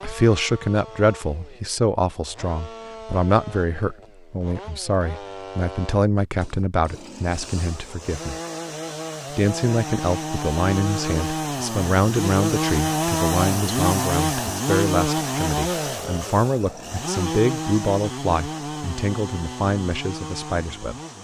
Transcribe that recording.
I feel shooken up dreadful. He's so awful strong. But I'm not very hurt. Only I'm sorry, and I've been telling my captain about it and asking him to forgive me. Dancing like an elf with a line in his hand, he spun round and round the tree till the line was wound round to its very last extremity, and the farmer looked like some big blue-bottle fly entangled in the fine meshes of a spider's web.